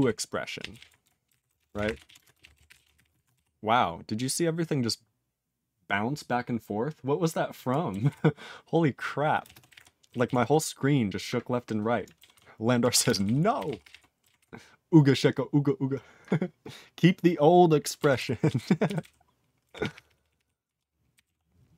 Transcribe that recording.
expression, right? Wow, did you see everything just bounce back and forth? What was that from? Holy crap. Like my whole screen just shook left and right. Landor says, no! Ooga sheka, ooga ooga. Keep the old expression.